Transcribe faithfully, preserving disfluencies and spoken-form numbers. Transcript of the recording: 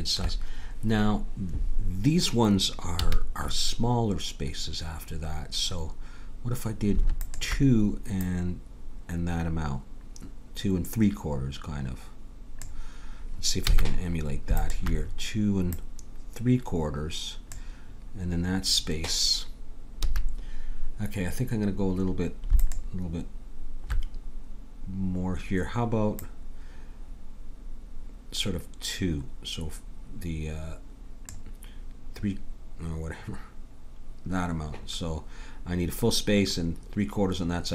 size. Now these ones are are smaller spaces after that. So what if I did two and and that amount, two and three quarters kind of. Let's see if I can emulate that here. Two and three quarters, and then that space. Okay, I think I'm going to go a little bit, a little bit more here. How about sort of two? So the uh, three or whatever, that amount. So I need a full space and three quarters on that side.